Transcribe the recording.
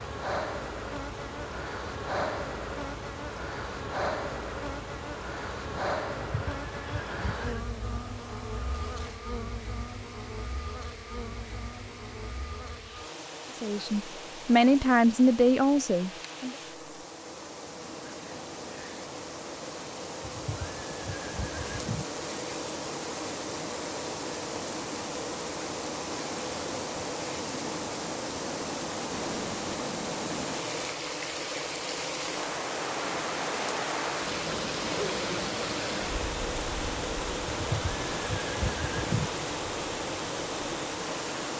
Many times in the day also.